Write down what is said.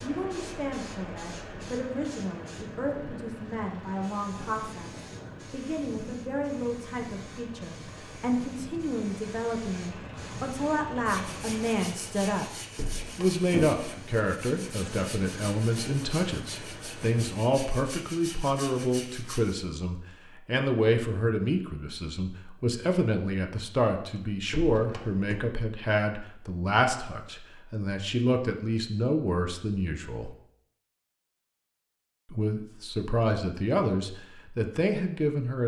You understand, Children, that originally the earth produced men by a long process, beginning with a very low type of creature and continually developing it until at last a man stood up. It was made up, character, of definite elements and touches, things all perfectly ponderable to criticism, and the way for her to meet criticism was evidently at the start to be sure her makeup had had the last touch and that she looked at least no worse than usual. With surprise at the others, that they had given her